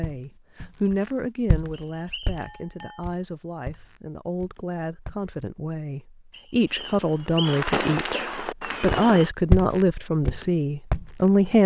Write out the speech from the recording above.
away, who never again would laugh back into the eyes of life in the old glad, confident way. Each huddled dumbly to each, but eyes could not lift from the sea, only hands